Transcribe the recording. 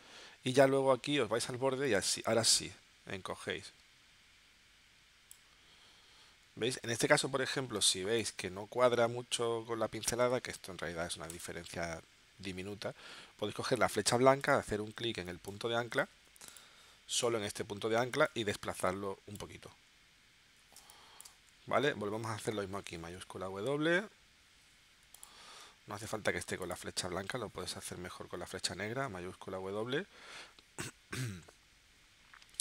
Y ya luego aquí os vais al borde y así, ahora sí, encogéis. ¿Veis? En este caso, por ejemplo, si veis que no cuadra mucho con la pincelada, que esto en realidad es una diferencia diminuta, podéis coger la flecha blanca, hacer un clic en el punto de ancla, solo en este punto de ancla, y desplazarlo un poquito. ¿Vale? Volvemos a hacer lo mismo aquí, mayúscula W. No hace falta que esté con la flecha blanca, lo puedes hacer mejor con la flecha negra, mayúscula W.